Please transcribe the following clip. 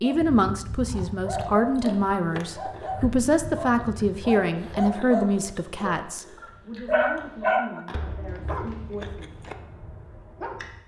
Even amongst Pussy's most ardent admirers, who possess the faculty of hearing and have heard the music of cats,